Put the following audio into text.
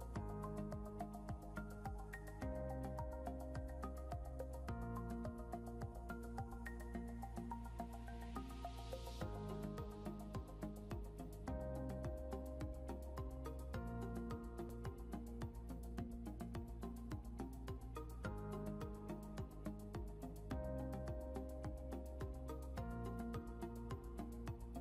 (no speech)